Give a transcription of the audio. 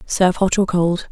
Serve hot or cold.